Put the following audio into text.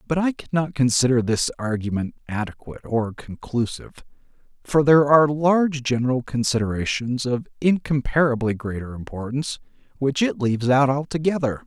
But I cannot consider this argument adequate or conclusive, for there are large general considerations of incomparably greater importance, which it leaves out altogether.